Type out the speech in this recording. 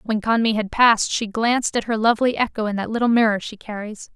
When Kanmi had passed, she glanced at her lovely echo in that little mirror she carries.